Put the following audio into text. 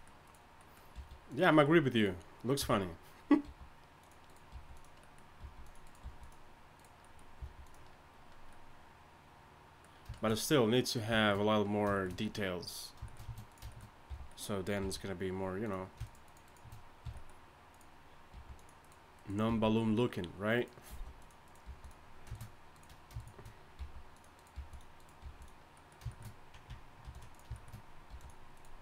Yeah, I'm agree with you. Looks funny. But it still needs to have a lot more details. So then it's gonna be more, you know, non-balloon looking, right?